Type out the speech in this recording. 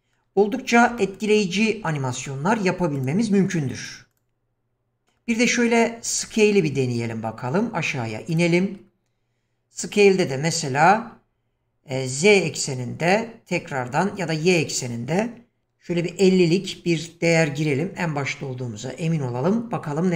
oldukça etkileyici animasyonlar yapabilmemiz mümkündür. Bir de şöyle scale'i bir deneyelim bakalım. Aşağıya inelim. Scale'de de mesela Z ekseninde tekrardan ya da Y ekseninde şöyle bir 50'lik bir değer girelim. En başta olduğumuza emin olalım. Bakalım